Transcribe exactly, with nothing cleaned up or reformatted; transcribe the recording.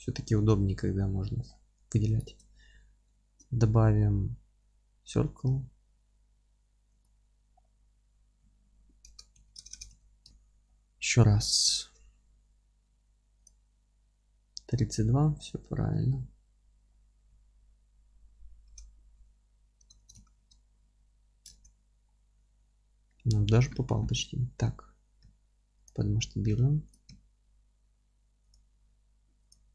Все-таки удобнее, когда можно выделять. Добавим circle. Еще раз. тридцать два, все правильно. Ну, даже попал почти. Так, подмасштабируем.